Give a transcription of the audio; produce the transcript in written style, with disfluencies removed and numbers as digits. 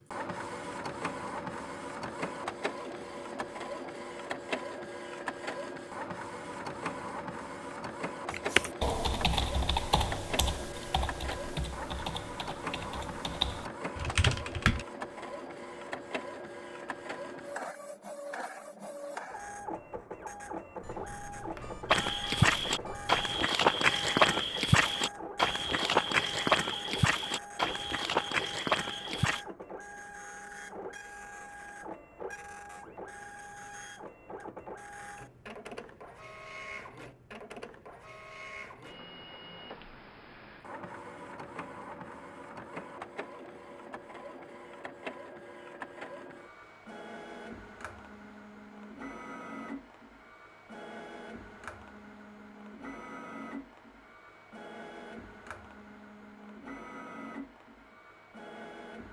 (no speech)